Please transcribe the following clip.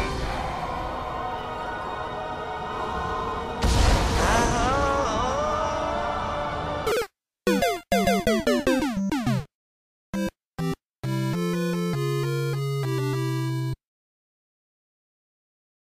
(no speech)